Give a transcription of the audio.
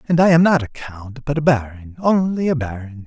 and I am not a count, but a baron, only a baron.